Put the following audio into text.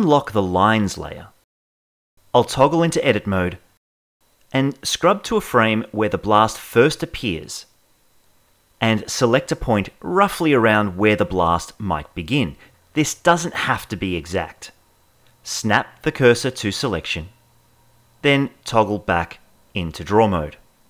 unlock the lines layer. I'll toggle into edit mode and scrub to a frame where the blast first appears and select a point roughly around where the blast might begin. This doesn't have to be exact. Snap the cursor to selection, then toggle back into draw mode.